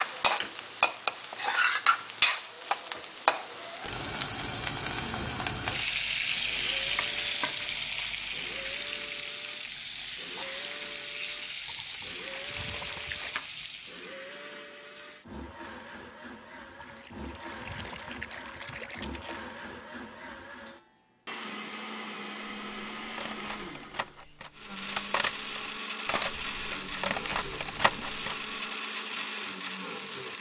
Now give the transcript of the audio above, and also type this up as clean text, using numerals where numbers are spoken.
(no speech)